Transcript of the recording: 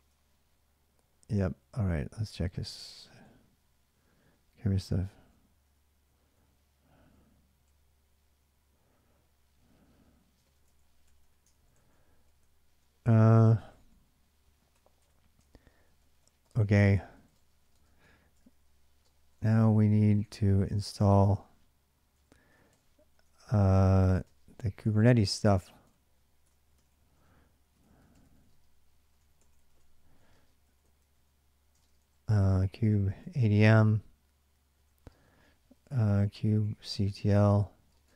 Yep. All right. Let's check this. Carry stuff. Okay. Now we need to install the Kubernetes stuff. Kube ADM, kubectl,